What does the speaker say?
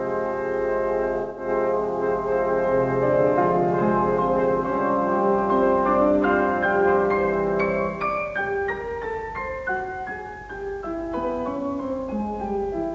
(no speech)